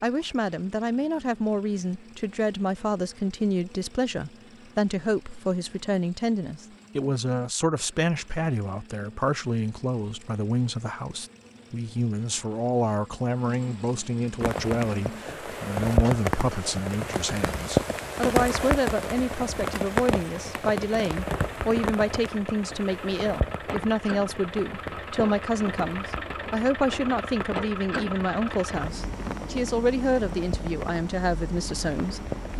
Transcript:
I wish, madam, that I may not have more reason to dread my father's continued displeasure than to hope for his returning tenderness. It was a sort of Spanish patio out there, partially enclosed by the wings of the house. We humans, for all our clamoring, boasting intellectuality, are no more than puppets in nature's hands. Otherwise, were there but any prospect of avoiding this, by delaying, or even by taking things to make me ill, if nothing else would do, till my cousin comes, I hope I should not think of leaving even my uncle's house. He has already heard of the interview I am to have with Mr. Soames,